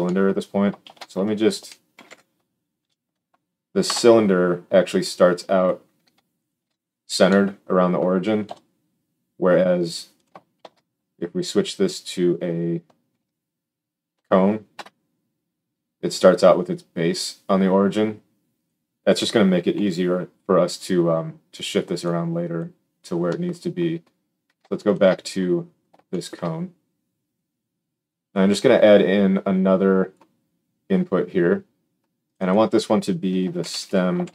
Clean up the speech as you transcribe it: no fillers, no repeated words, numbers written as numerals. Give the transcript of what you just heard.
cylinder at this point. So let me just, the cylinder actually starts out centered around the origin, whereas if we switch this to a cone, it starts out with its base on the origin. That's just going to make it easier for us to shift this around later to where it needs to be. Let's go back to this cone. And I'm just going to add in another input here. And I want this one to be the stem